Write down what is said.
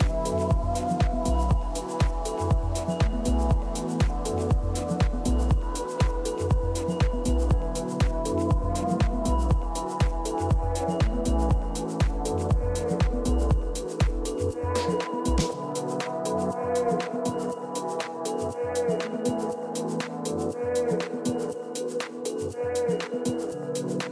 (no speech)